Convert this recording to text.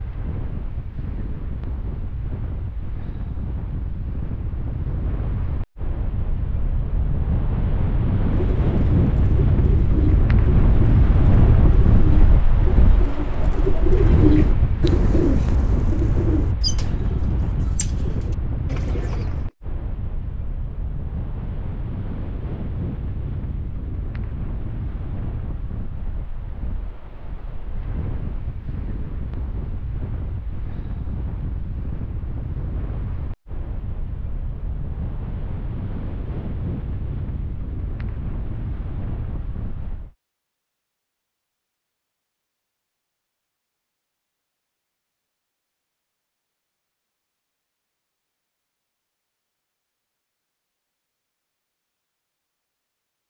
(no speech)